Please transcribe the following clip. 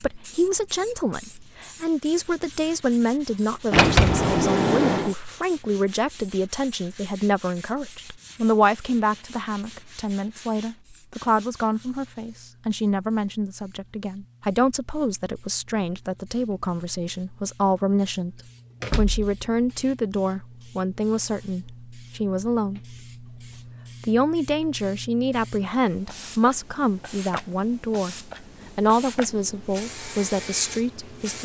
but he was a gentleman. And these were the days when men did not revenge themselves on women who frankly rejected the attentions they had never encouraged. When the wife came back to the hammock 10 minutes later, the cloud was gone from her face, and she never mentioned the subject again. I don't suppose that it was strange that the table conversation was all reminiscent. When she returned to the door, one thing was certain: she was alone. The only danger she need apprehend must come through that one door, and all that was visible was that the street was